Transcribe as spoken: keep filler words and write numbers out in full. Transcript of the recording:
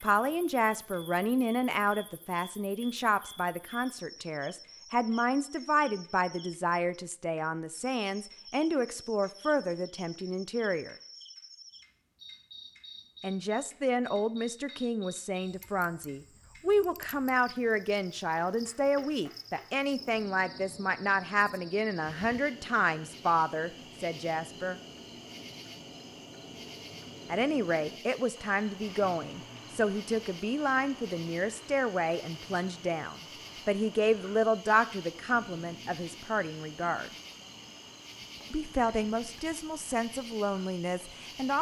Polly and Jasper, running in and out of the fascinating shops by the concert terrace, had minds divided by the desire to stay on the sands and to explore further the tempting interior. And just then old Mister King was saying to Phronsie, "We will come out here again, child, and stay a week." "That anything like this might not happen again in a hundred times, Father," said Jasper. At any rate, it was time to be going, so he took a beeline for the nearest stairway and plunged down. But he gave the little doctor the compliment of his parting regard. We felt a most dismal sense of loneliness, and all